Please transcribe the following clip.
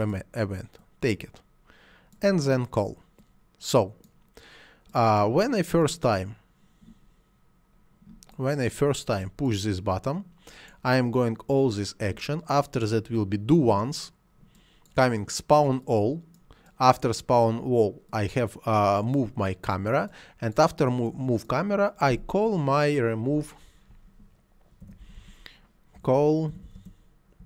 event, take it, and then call. So when I first time push this button, I am going all this action. After that will be do once, coming spawn all. After spawn all, I have move my camera, and after move camera, I call my remove